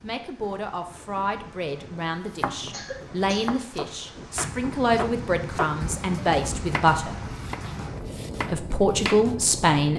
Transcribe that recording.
Make a border of fried bread round the dish, lay in the fish, sprinkle over with breadcrumbs and baste with butter. Of Portugal, Spain